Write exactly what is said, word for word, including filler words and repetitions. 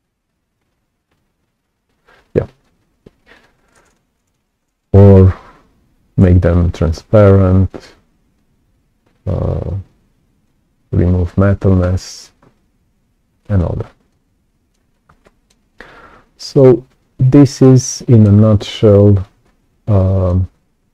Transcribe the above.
Yeah. Or make them transparent, uh, remove metalness, and all that. So this is in a nutshell um,